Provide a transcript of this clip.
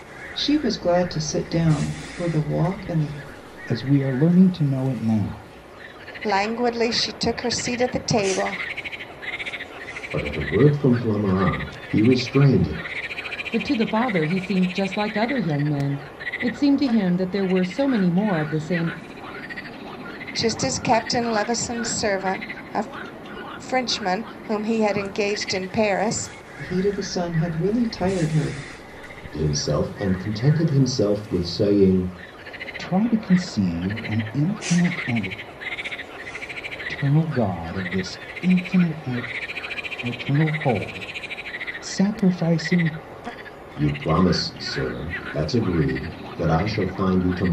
She was glad to sit down for the walk and as we are learning to know it now. Languidly, she took her seat at the table. But at the word from Flammarion, he restrained her. But to the father, he seemed just like other young men. It seemed to him that there were so many more of the same. Just as Captain Levison's servant, a Frenchman whom he had engaged in Paris, the heat of the sun had really tired her. Himself and contented himself with saying, try to conceive an infinite and eternal God of this infinite and eternal whole, sacrificing. You promise, sir, that's agreed, that I shall find you tomorrow.